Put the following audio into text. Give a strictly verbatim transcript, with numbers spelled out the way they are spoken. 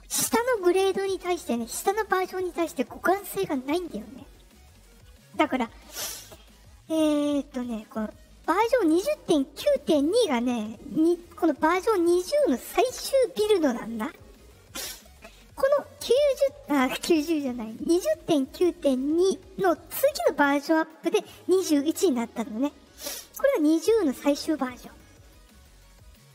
下のグレードに対してね、下のバージョンに対して互換性がないんだよね。だから、えーっとね、このバージョン にじゅってんきゅうてんに がね、に、このバージョンにじゅうの最終ビルドなんだ。このきゅうじゅう、あ、きゅうじゅうじゃない、にじゅってんきゅうてんに の次のバージョンアップでにじゅういちになったのね。これがにじゅうの最終バージョン。